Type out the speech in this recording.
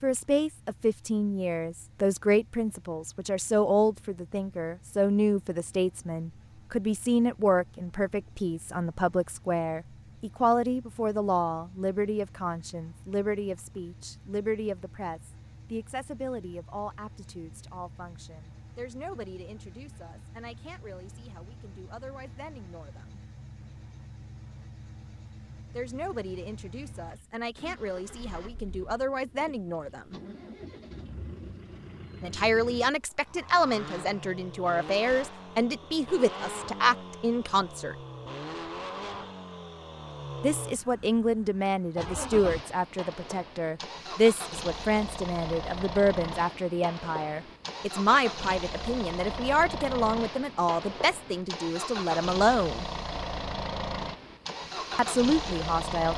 For a space of 15 years, those great principles which are so old for the thinker, so new for the statesman, could be seen at work in perfect peace on the public square. Equality before the law, liberty of conscience, liberty of speech, liberty of the press, the accessibility of all aptitudes to all function. There's nobody to introduce us, and I can't really see how we can do otherwise than ignore them. There's nobody to introduce us, and I can't really see how we can do otherwise than ignore them. An entirely unexpected element has entered into our affairs, and it behooveth us to act in concert. This is what England demanded of the Stuarts after the Protector. This is what France demanded of the Bourbons after the Empire. It's my private opinion that if we are to get along with them at all, the best thing to do is to let them alone. Absolutely hostile